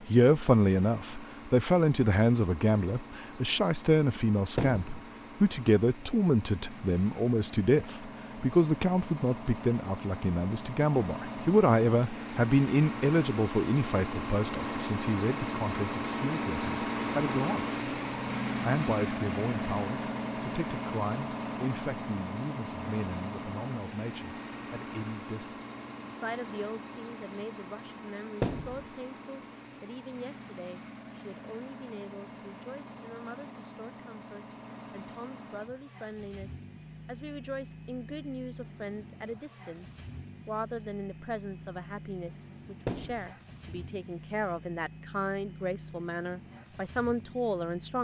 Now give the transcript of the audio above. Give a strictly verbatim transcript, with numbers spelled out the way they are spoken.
Here, funnily enough, they fell into the hands of a gambler, a shyster and a female scamp, who together tormented them almost to death, because the Count would not pick them out lucky numbers to gamble by. He would, however, have been ineligible for any faithful post office, since he read the contents of small letters at a glance, and by his clairvoyant powers detected crime, or in fact the movements of men and the phenomena of nature, at any distance. The sight of the old scenes had made the rush of memory so painful that even yesterday she had only been able to rejoice in her mother's restored comfort and Tom's brotherly friendliness, as we rejoice in good news of friends at a distance, rather than in the presence of a happiness which we share. To be taken care of in that kind, graceful manner by someone taller and stronger